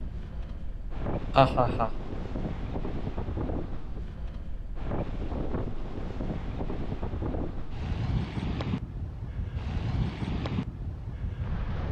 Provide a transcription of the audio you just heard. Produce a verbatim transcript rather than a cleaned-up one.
Ha ha ha.